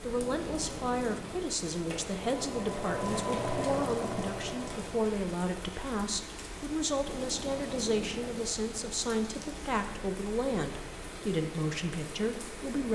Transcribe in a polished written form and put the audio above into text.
The relentless fire of criticism which the heads of the departments would pour on the production before they allowed it to pass would result in a standardization of the sense of scientific fact over the land. Student motion picture will be